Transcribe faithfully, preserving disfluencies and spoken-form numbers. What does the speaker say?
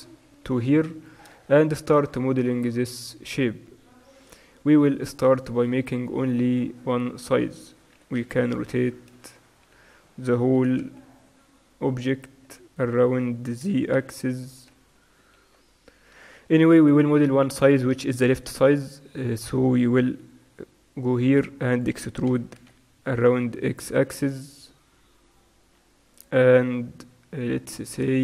to here and start modeling this shape. We will start by making only one size. We can rotate the whole object around the z-axis. Anyway, we will model one size, which is the left size. Uh, so we will go here and extrude around x-axis, and uh, let's say